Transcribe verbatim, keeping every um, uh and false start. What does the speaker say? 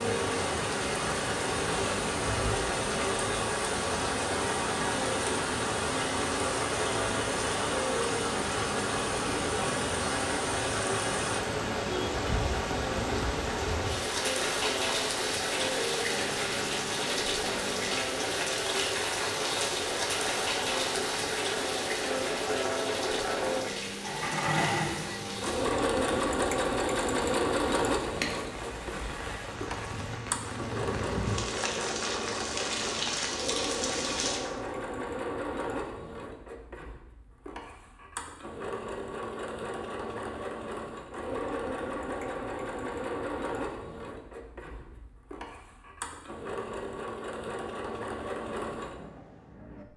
(no speech)